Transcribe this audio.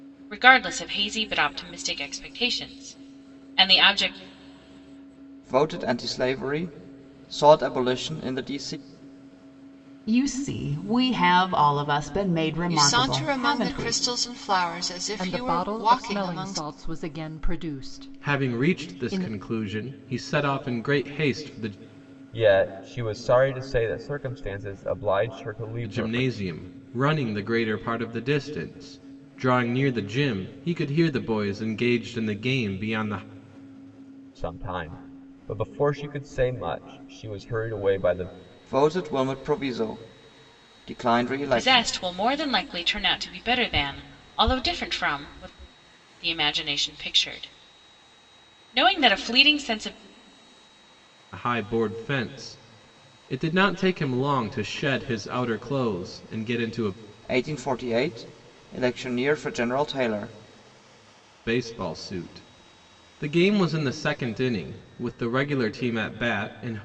regardless of hazy but optimistic expectations. And the object voted anti-slavery, sought abolition in the D.C. You see, we have all of us been made remarkable. You saunter among the crystals and flowers as if you were walking among... And the bottle of smelling salts was again produced. Having reached this conclusion, he set off in great haste for the... Yet, she was sorry to say that circumstances obliged her to leave the gymnasium, running the greater part of the distance. Drawing near the gym, he could hear the boys engaged in the game beyond the... some time. But before she could say much, she was hurried away by the... voted Wilmot Proviso. Declined re-election. Possessed will more than likely turn out to be better than, although different from, what the imagination pictured. Knowing that a fleeting sense of a high board fence, it did not take him long to shed his outer clothes and get into a 1848 electioneer for General Taylor baseball suit. The game was in the second inning, with the regular team at bat and